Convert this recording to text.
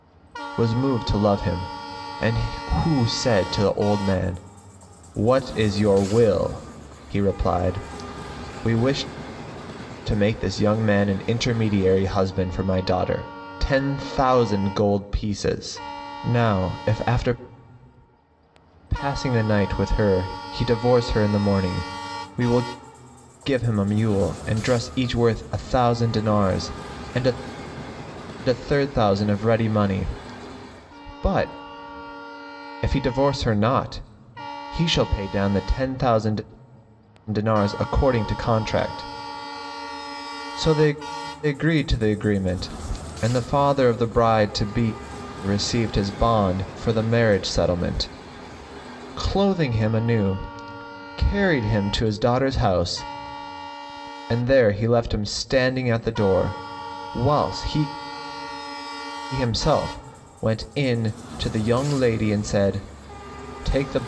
was moved to love him, and who said to the old man, "What is your will?" He replied, "We wish to make this young man an intermediary husband for my daughter, 10,000 gold pieces. Now, if after passing the night with her he divorce her in the morning, we will give him a mule and dress each worth 1,000 dinars and a 3,000 of ready money. But if he divorce her not, he shall pay down the 10,000 dinars according to contract." So they agreed to the agreement, and the father of the bride-to-be received his bond for the marriage settlement, clothing him anew, carried him to his daughter's house, and there he left him standing at the door, whilst he himself went in to the young lady and said, "Take the